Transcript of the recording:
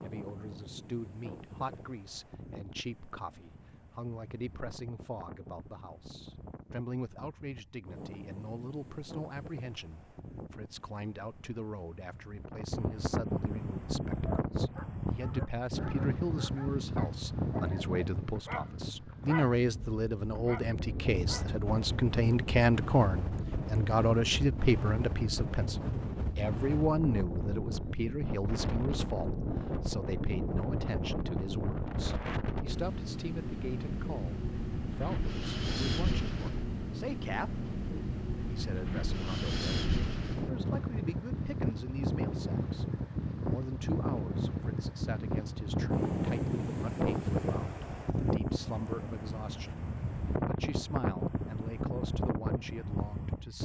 Heavy odors of stewed meat, hot grease, and cheap coffee hung like a depressing fog about the house. Trembling with outraged dignity and no little personal apprehension, Fritz climbed out to the road after replacing his suddenly removed spectacles. He had to pass Peter Hildesmuller's house on his way to the post office. Lena raised the lid of an old empty case that had once contained canned corn and got out a sheet of paper and a piece of pencil. Everyone knew that it was Peter Hildesmuller's fault, so they paid no attention to his words. He stopped his team at the gate and called. Falcons was watching for him. "Say, Cap," he said, addressing Hondo, "there's likely to be good pickings in these mail sacks." More than 2 hours, Fritz sat against his tree, tightly but not painfully bound, with the deep slumber of exhaustion. But she smiled and lay close to the one she had longed to see.